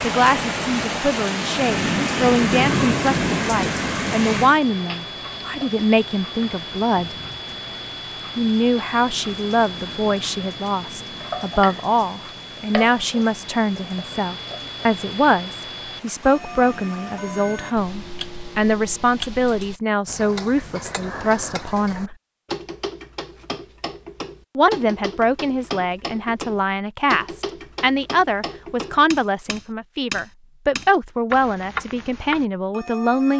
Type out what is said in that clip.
The glasses seemed to quiver and shake, throwing dancing flecks of light, and the wine in them, why did it make him think of blood? He knew how she loved the boy she had lost, above all, and now she must turn to himself. As it was, he spoke brokenly of his old home, and the responsibilities now so ruthlessly thrust upon him. One of them had broken his leg and had to lie in a cast, and the other was convalescing from a fever, but both were well enough to be companionable with the lonely